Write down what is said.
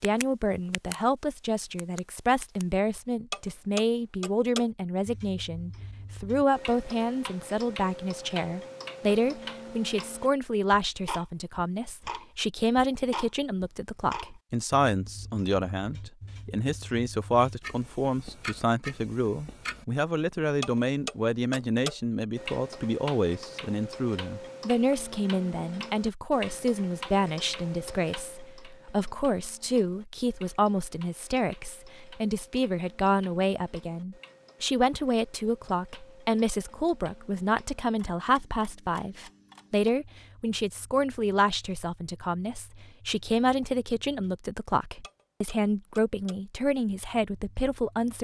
Daniel Burton with a helpless gesture that expressed embarrassment, dismay, bewilderment, and resignation, threw up both hands and settled back in his chair. Later, when she had scornfully lashed herself into calmness, she came out into the kitchen and looked at the clock. In science, on the other hand, in history so far as it conforms to scientific rule, we have a literary domain where the imagination may be thought to be always an intruder. The nurse came in then, and of course Susan was banished in disgrace. Of course, too, Keith was almost in hysterics, and his fever had gone away up again. She went away at 2 o'clock, and Mrs. Colebrook was not to come until 5:30. Later, when she had scornfully lashed herself into calmness, she came out into the kitchen and looked at the clock. His hand gropingly, turning his head with a pitiful uncertainty